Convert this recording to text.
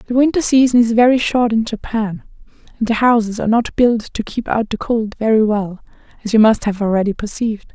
The winter season is very short in Japan, and the houses are not built to keep out the cold very well, as you must have already perceived.